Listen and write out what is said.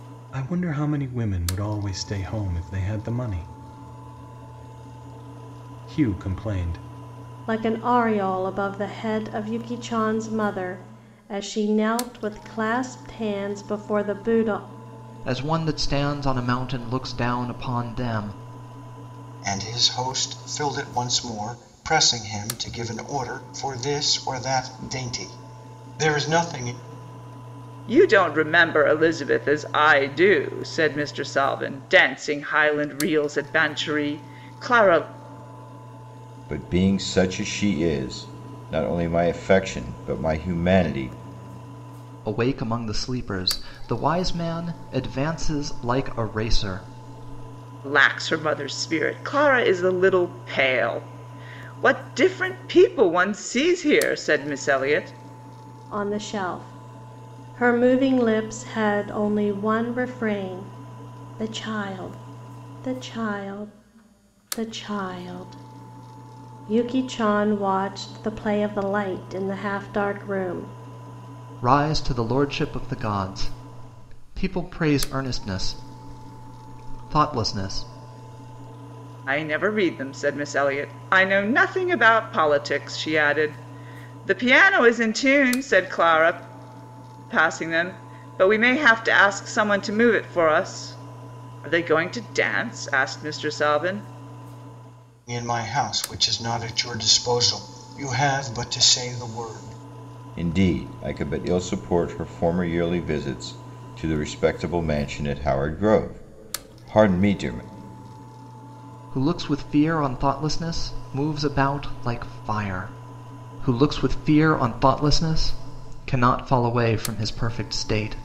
I wonder how many women would always stay home if they had the money. Hugh complained. Like an aureole above the head of Yuki-chan's mother, as she knelt with clasped hands before the Buddha. As one that stands on a mountain looks down upon them. And his host filled it once more, pressing him to give an order for this or that dainty. There is nothing... You don't remember Elizabeth as I do, said Mr. Salvin, dancing Highland reels at Banchory. Clara... But being such as she is, not only my affection, but my humanity... Awake among the sleepers, the wise man advances like a racer. Lacks her mother's spirit. Clara is a little pale. What different people one sees here, said Miss Elliot. On the shelf. Her moving lips had only one refrain. The child, the child, the child. Yuki-chan watched the play of the light in the half-dark room. Rise to the lordship of the gods. People praise earnestness, thoughtlessness. I never read them, said Miss Elliot. I know nothing about politics, she added. The piano is in tune, said Clara, passing them, but we may have to ask someone to move it for us. Are they going to dance? Asked Mr. Salvin. In my house, which is not at your disposal, you have but to say the word. Indeed, I could but ill support her former yearly visits to the respectable mansion at Howard Grove. Pardon me, dear man. Who looks with fear on thoughtlessness, moves about like fire. Who looks with fear on thoughtlessness, cannot fall away from his perfect state.